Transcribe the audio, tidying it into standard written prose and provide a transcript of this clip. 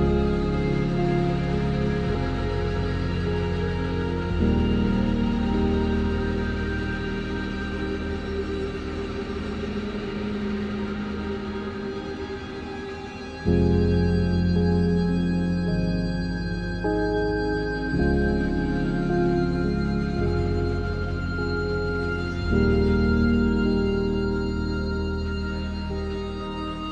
(no speech)